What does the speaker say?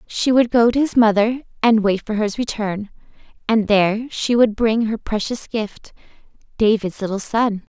She would go to his mother and wait for his return, and there she would bring her precious gift, David's little son.